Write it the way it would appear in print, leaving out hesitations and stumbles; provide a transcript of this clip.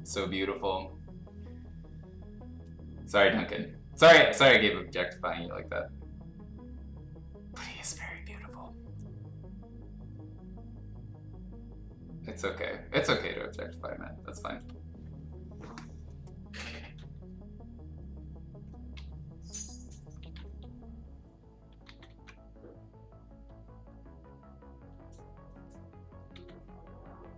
So beautiful. Sorry, Duncan. Sorry I gave objectifying you like that. But he is very beautiful. It's okay. It's okay to objectify, man. That's fine.